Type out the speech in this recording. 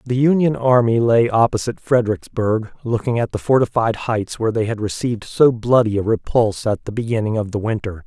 The Union Army lay opposite Fredericksburg, looking at the fortified heights where they had received so bloody a repulse at the beginning of the winter.